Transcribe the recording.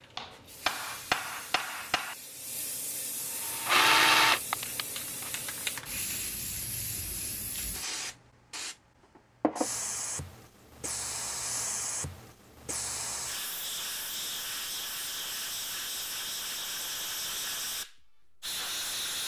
(no speech)